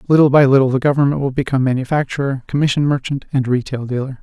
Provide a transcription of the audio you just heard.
Little by little, the government will become manufacturer, commission merchant, and retail dealer.